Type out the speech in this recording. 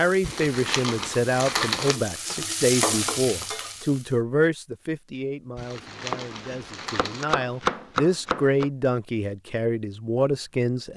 Harry Feversham had set out from Obak 6 days before to traverse the 58 miles of barren desert to the Nile. This gray donkey had carried his water skins